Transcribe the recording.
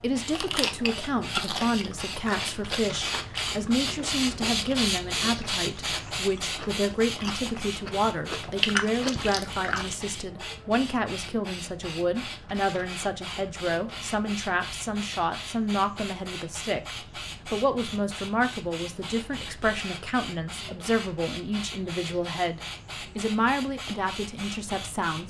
It is difficult to account for the fondness of cats for fish, as nature seems to have given them an appetite, which, with their great antipathy to water, they can rarely gratify unassisted. One cat was killed in such a wood, another in such a hedgerow, some entrapped, some shot, some knocked on the head with a stick. But what was most remarkable was the different expression of countenance observable in each individual head. Is admirably adapted to intercept sounds,